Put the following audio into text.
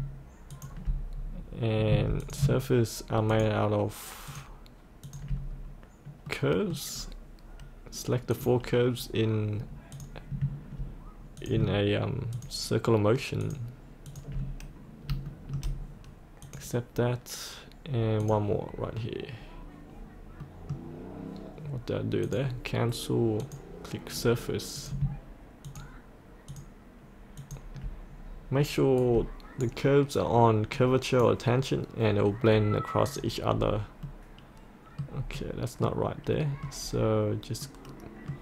And surfaces are made out of curves. Select the 4 curves in a circular motion. Accept that, and one more right here. What did I do there? Cancel, click surface. Make sure the curves are on curvature or tangent and it will blend across each other. Okay, that's not right there, so just